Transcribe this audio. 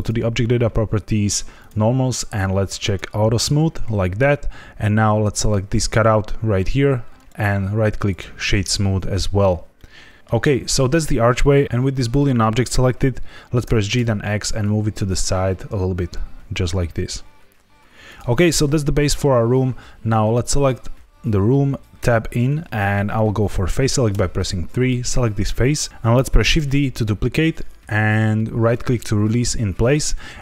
To the object data properties, normals, and let's check auto smooth like that. And now let's select this cutout right here and right click shade smooth as well. Okay, so that's the archway, and with this boolean object selected, let's press G then X and move it to the side a little bit, just like this. Okay, so that's the base for our room. Now let's select the room, tab in, and I'll go for face select by pressing 3, select this face, and let's press Shift D to duplicate and right click to release in place.